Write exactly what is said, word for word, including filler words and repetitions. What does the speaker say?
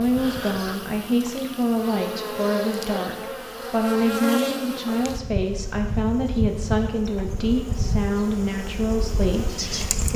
When he was gone, I hastened for a light, for it was dark. But on examining the child's face, I found that he had sunk into a deep, sound, natural sleep.